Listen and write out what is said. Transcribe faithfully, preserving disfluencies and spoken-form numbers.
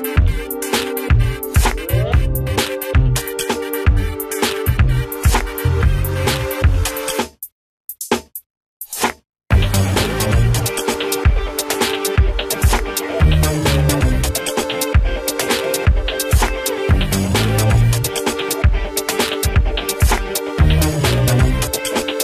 (no speech)